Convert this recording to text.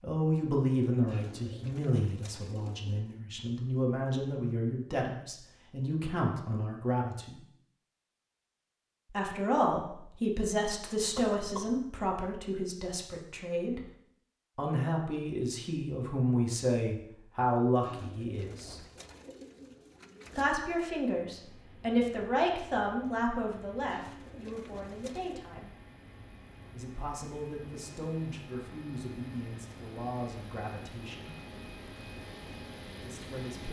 Oh, you believe in the right to humiliate us with lodging and nourishment, and you imagine that we are your debtors, and you count on our gratitude. After all, he possessed the stoicism proper to his desperate trade. Unhappy is he of whom we say, how lucky he is. Clasp your fingers, and if the right thumb lap over the left, you were born in the daytime. Is it possible that the stone should refuse obedience to the laws of gravitation? This